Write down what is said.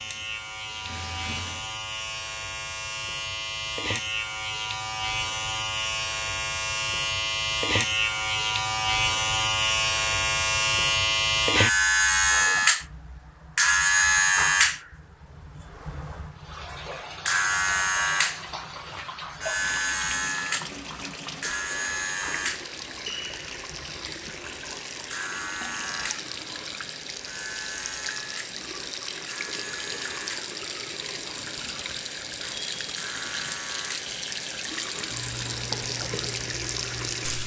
(no speech)